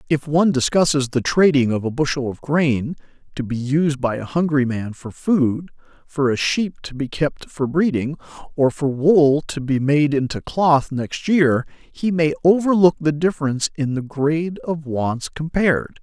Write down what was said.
If one discusses the trading of a bushel of grain to be used by a hungry man for food, for a sheep to be kept for breeding, or for wool to be made into cloth next year, he may overlook the difference in the grade of wants compared.